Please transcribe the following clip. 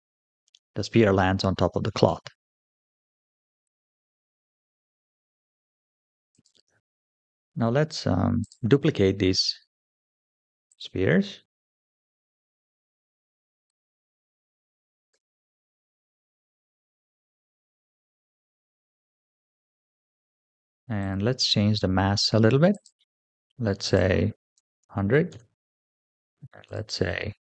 The spear lands on top of the cloth. Now let's duplicate these spears. And let's change the mass a little bit. Let's say 100. Let's say